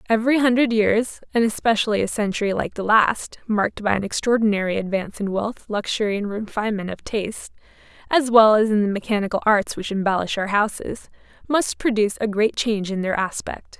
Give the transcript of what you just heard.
Every 100 years, and especially a century like the last, marked by an extraordinary advance in wealth, luxury, and refinement of taste, as well as in the mechanical arts which embellish our houses, must produce a great change in their aspect.